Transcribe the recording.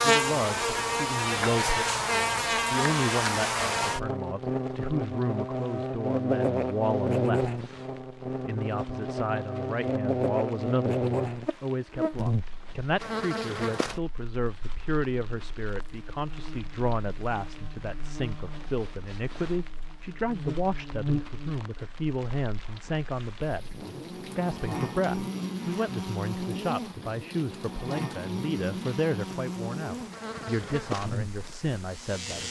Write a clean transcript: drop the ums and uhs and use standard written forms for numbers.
quite large, even his low pitch. The only one left of Fernimoth, to whose room a closed door led to the wall on the left. In the opposite side, on the right-hand wall, was another door, always kept locked. Can that creature who has still preserved the purity of her spirit be consciously drawn at last into that sink of filth and iniquity? She dragged the wash-tub into the room with her feeble hands and sank on the bed, gasping for breath. We went this morning to the shop to buy shoes for Polenka and Lida, for theirs are quite worn out. Your dishonor and your sin, I said that